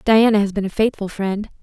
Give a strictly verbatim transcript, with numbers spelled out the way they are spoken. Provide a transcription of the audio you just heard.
Diana has been a faithful friend.